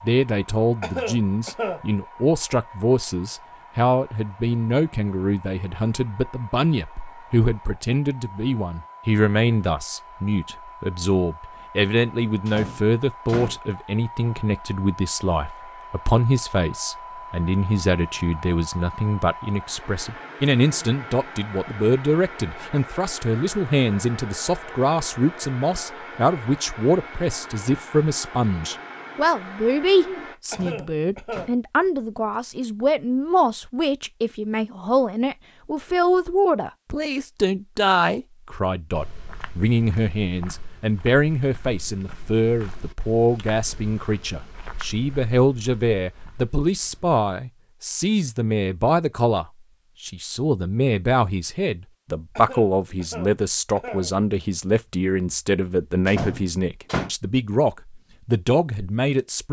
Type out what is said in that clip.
There they told the jinns, in awestruck voices, how it had been no kangaroo they had hunted, but the Bunyip, who had pretended to be one. He remained thus, mute, absorbed, evidently with no further thought of anything connected with this life. Upon his face and in his attitude there was nothing but inexpressible. In an instant Dot did what the bird directed, and thrust her little hands into the soft grass, roots and moss, out of which water pressed as if from a sponge. "Well, booby," sneered the bird, "and under the grass is wet moss which, if you make a hole in it, will fill with water." "Please don't die," cried Dot, wringing her hands and burying her face in the fur of the poor gasping creature. She beheld Javert, the police spy, seize the mare by the collar. She saw the mare bow his head. The buckle of his leather stock was under his left ear instead of at the nape of his neck. The big rock. The dog had made it spring